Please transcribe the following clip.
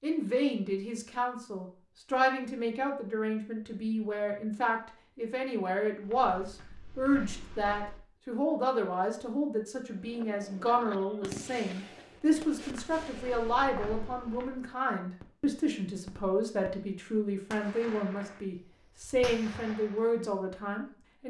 In vain did his counsel, striving to make out the derangement to be where, in fact, if anywhere, it was, urged that, to hold otherwise, to hold that such a being as Goneril was sane, this was constructively a libel upon womankind. Superstition to suppose that to be truly friendly one must be saying friendly words all the time,